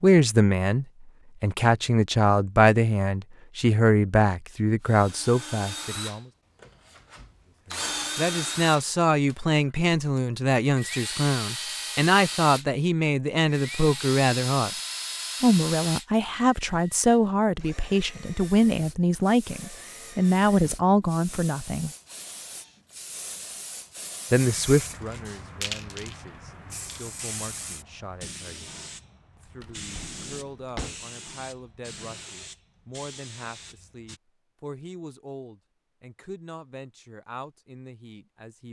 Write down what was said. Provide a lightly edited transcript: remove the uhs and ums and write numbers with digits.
"Where's the man?" And catching the child by the hand, she hurried back through the crowd so fast that he almost... "I just now saw you playing Pantaloon to that youngster's clown, and I thought that he made the end of the poker rather hot." "Oh, Marilla, I have tried so hard to be patient and to win Anthony's liking, and now it has all gone for nothing." Then the swift runners ran races, and skillful marksmen shot at targets. Louise curled up on a pile of dead rushes, more than half asleep, for he was old and could not venture out in the heat as he